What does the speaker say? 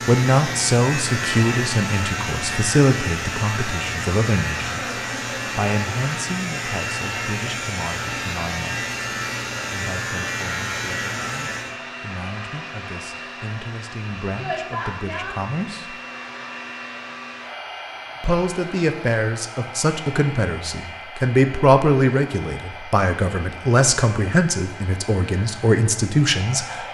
would not so circuitous an intercourse facilitate the competitions of other nations, by enhancing the price of British commodities in our markets, and by transferring to the management of this interesting branch of the British commerce? Suppose that the affairs of such a confederacy can be properly regulated by a government less comprehensive in its organs or institutions